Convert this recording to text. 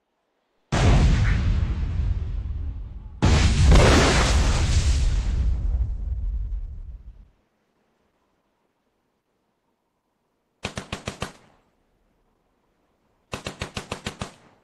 (no speech)